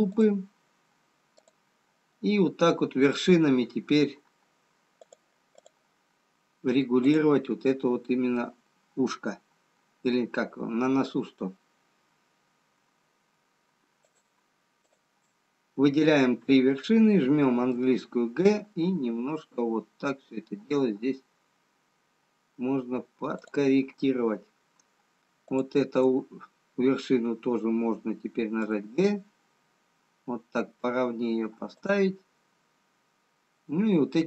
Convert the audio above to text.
группы. И вот так вот вершинами теперь регулировать вот это вот именно ушко. Или как на носу что. Выделяем 3 вершины, жмем английскую Г и немножко вот так все это дело здесь можно подкорректировать. Вот эту вершину тоже можно теперь нажать Г. Вот так поровнее ее поставить. Ну и вот эти